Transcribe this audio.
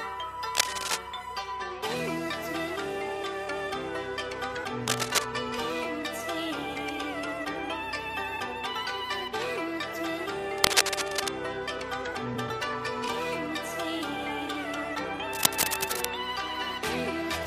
(no speech)